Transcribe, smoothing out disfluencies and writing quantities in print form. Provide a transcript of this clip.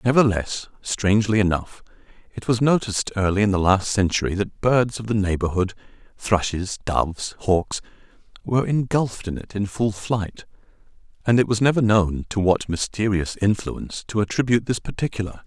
Nevertheless, strangely enough, it was noticed early in the last century that birds of the neighborhood, thrushes, doves, hawks, were engulfed in it in full flight, and it was never known to what mysterious influence to attribute this particular.